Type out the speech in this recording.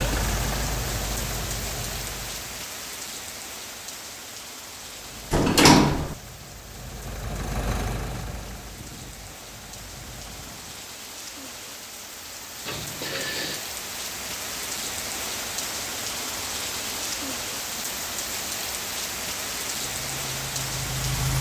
(no speech)